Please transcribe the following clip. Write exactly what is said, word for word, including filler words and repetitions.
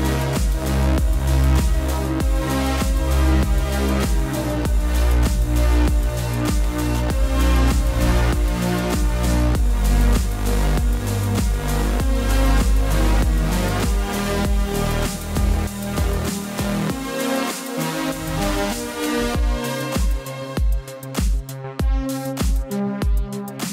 (no speech)